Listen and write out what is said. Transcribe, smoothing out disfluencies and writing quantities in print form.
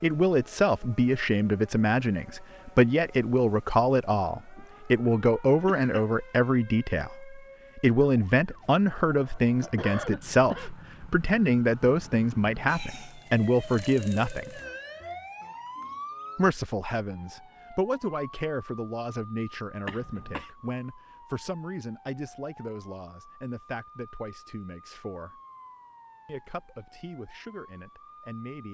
It will itself be ashamed of its imaginings, but yet it will recall it all. It will go over and over every detail. It will invent unheard of things against itself, pretending that those things might happen, and will forgive nothing. Merciful heavens! But what do I care for the laws of nature and arithmetic, when, for some reason, I dislike those laws and the fact that twice 2 makes 4? A cup of tea with sugar in it, and maybe